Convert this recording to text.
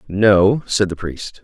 "No," said the priest.